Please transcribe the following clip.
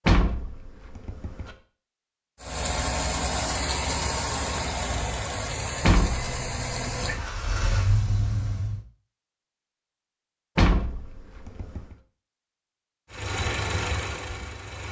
(no speech)